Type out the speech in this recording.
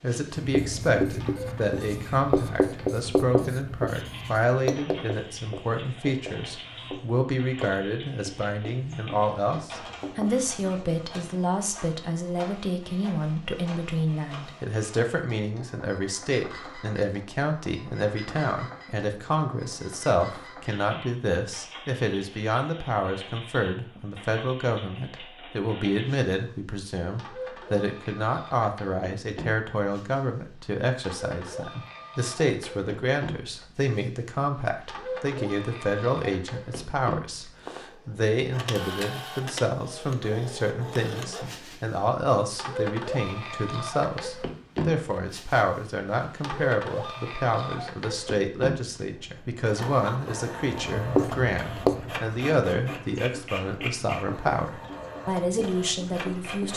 Is it to be expected that a compact thus broken in part, violated in its important features, will be regarded as binding in all else? And this here bit is the last bit as will ever take anyone to in-between land. It has different meanings in every state, in every county, in every town, and if Congress itself cannot do this, if it is beyond the powers conferred on the federal government, it will be admitted, we presume, that it could not authorize a territorial government to exercise them. The states were the grantors. They made the compact. They gave the federal agent its powers. They inhibited themselves from doing certain things, and all else they retained to themselves. Therefore, its powers are not comparable to the powers of the state legislature, because one is the creature of grant, and the other the exponent of sovereign power. By resolution that we refuse